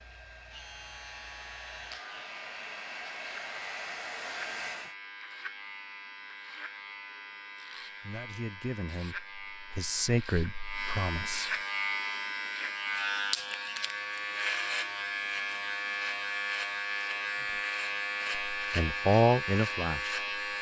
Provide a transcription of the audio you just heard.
and that he had given him his sacred promise. And all in a flash,